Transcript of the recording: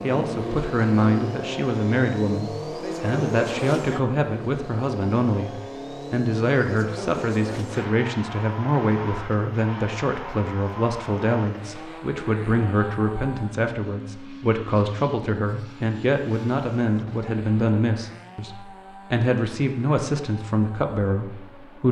He also put her in mind that she was a married woman, and that she ought to cohabit with her husband only, and desired her to suffer these considerations to have more weight with her than the short pleasure of lustful dalliance, which would bring her to repentance afterwards, would cause trouble to her, and yet would not amend what had been done amiss, and had received no assistance from the cupbearer,